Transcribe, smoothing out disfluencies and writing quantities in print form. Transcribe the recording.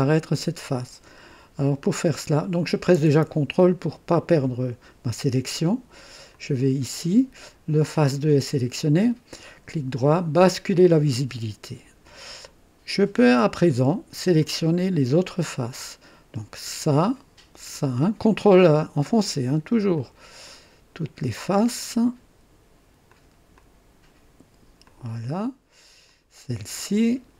apparaître cette face. Alors pour faire cela, donc je presse déjà CTRL pour ne pas perdre ma sélection. Je vais ici, le face 2 est sélectionné, clic droit, basculer la visibilité. Je peux à présent sélectionner les autres faces. Donc ça, CTRL enfoncé, toujours. Toutes les faces. Voilà. Celle-ci,